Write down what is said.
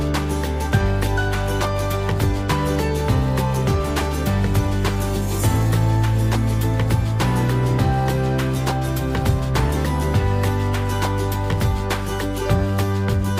(no speech)